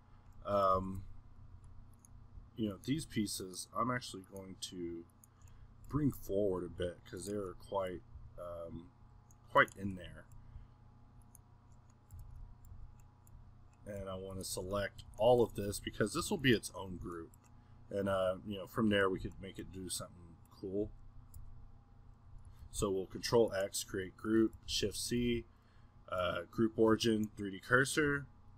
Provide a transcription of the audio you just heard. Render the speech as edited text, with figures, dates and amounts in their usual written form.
you know, these pieces I'm actually going to bring forward a bit because they're quite in there. And I want to select all of this because this will be its own group. And you know, from there we could make it do something cool. So we'll Control X, create group, Shift C, group origin, 3D cursor,